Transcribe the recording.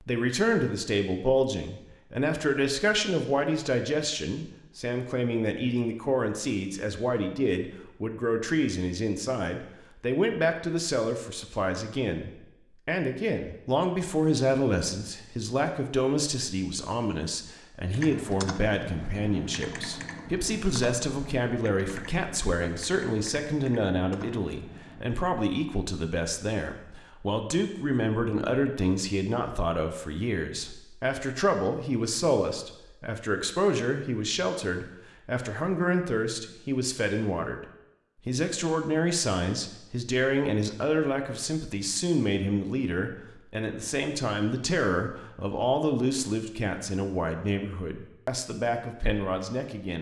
They return to the stable bulging, and after a discussion of Whitey's digestion, Sam claiming that eating the core and seeds, as Whitey did, would grow trees in his inside, they went back to the cellar for supplies again. And again. Long before his adolescence, his lack of domesticity was ominous, and he had formed bad companionships. Pipsy possessed a vocabulary for cat swearing certainly second to none out of Italy, and probably equal to the best there, while Duke remembered and uttered things he had not thought of for years. After trouble, he was solaced. After exposure, he was sheltered. After hunger and thirst, he was fed and watered. His extraordinary size, his daring, and his utter lack of sympathy soon made him the leader, and at the same time the terror, of all the loose-lived cats in a wide neighborhood. Past the back of Penrod's neck again.